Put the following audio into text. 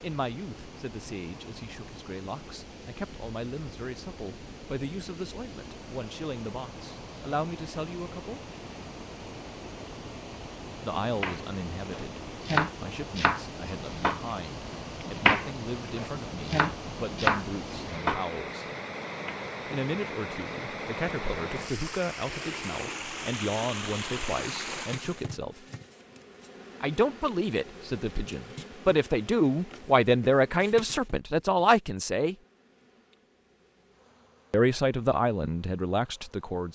"In my youth," said the sage, as he shook his grey locks, "I kept all my limbs very supple by the use of this ointment, 1 shilling the box. Allow me to sell you a couple?" The isle was uninhabited. My shipmates I had left behind, and nothing lived in front of me but dumb brutes and owls. In a minute or two the caterpillar took the hookah out of its mouth, and yawned once or twice, and shook itself. "I don't believe it," said the pigeon; "but if they do, why then they're a kind of serpent, that's all I can say." The very sight of the island had relaxed the cords